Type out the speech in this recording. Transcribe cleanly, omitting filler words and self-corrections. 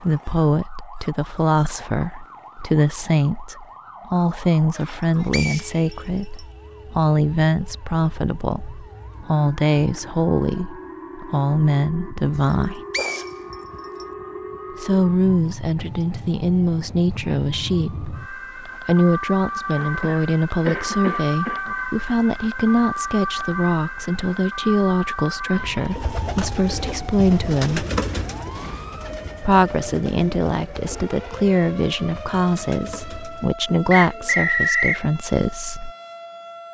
the poet to the philosopher to the saint, all things are friendly and sacred, all events profitable, all days holy, all men divine. So Ruse entered into the inmost nature of a sheep. I knew a draughtsman employed in a public survey who found that he could not sketch the rocks until their geological structure was first explained to him. Progress of the intellect is to the clearer vision of causes, which neglects surface differences.